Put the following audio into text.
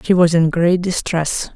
He was in great distress.